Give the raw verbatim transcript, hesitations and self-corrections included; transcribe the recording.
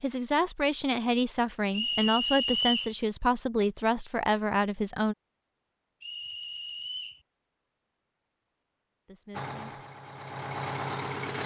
His exasperation at Hetty's suffering, and also at the sense that she was possibly thrust forever out of his own this misery.